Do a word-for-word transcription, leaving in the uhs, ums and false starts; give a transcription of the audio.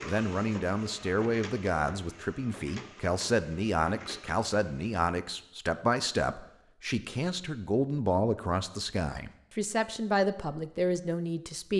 Then running down the stairway of the gods with tripping feet, chalcedony, onyx, chalcedony, onyx, step by step, she cast her golden ball across the sky. Reception by the public, there is no need to speak.